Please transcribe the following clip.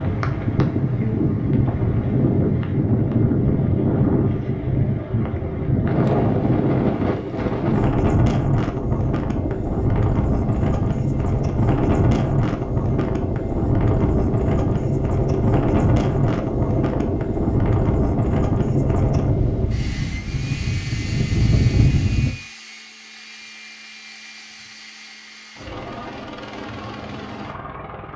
(no speech)